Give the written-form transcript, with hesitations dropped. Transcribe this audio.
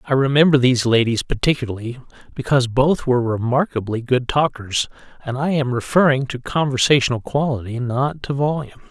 I remember these ladies particularly because both were remarkably good talkers, and I am referring to conversational quality, not to volume.